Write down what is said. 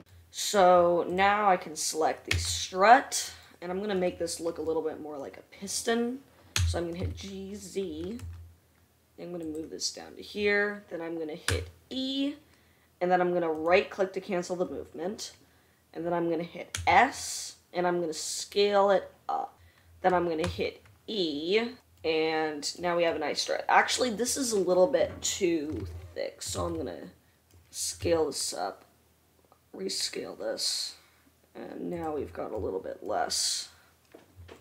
So now I can select the strut, and I'm going to make this look a little bit more like a piston. So I'm going to hit GZ, I'm going to move this down to here, then I'm going to hit E, and then I'm going to right click to cancel the movement, and then I'm going to hit S, and I'm going to scale it up. Then I'm going to hit E, and now we have a nice strut. Actually, this is a little bit too thick, so I'm going to scale this up, rescale this, and now we've got a little bit less.